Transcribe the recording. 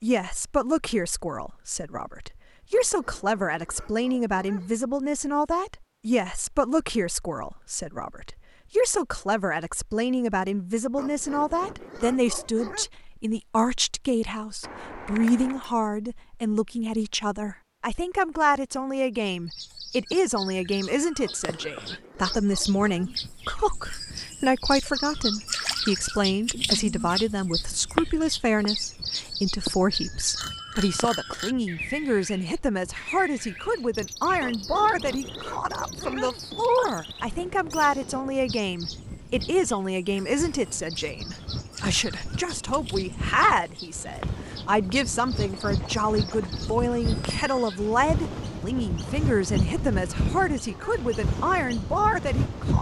Yes, but look here, Squirrel, said Robert. You're so clever at explaining about invisibleness and all that. Yes, but look here, Squirrel, said Robert. You're so clever at explaining about invisibleness and all that. Then they stood in the arched gatehouse, breathing hard and looking at each other. I think I'm glad it's only a game. It is only a game, isn't it? Said Jane. Got them this morning. Cook! And I'd quite forgotten, he explained as he divided them with scrupulous fairness into 4 heaps. But he saw the clinging fingers and hit them as hard as he could with an iron bar that he caught up from the floor. I think I'm glad it's only a game. It is only a game, isn't it? Said Jane. I should just hope we had, he said. I'd give something for a jolly good boiling kettle of lead. Clinging fingers and hit them as hard as he could with an iron bar that he caught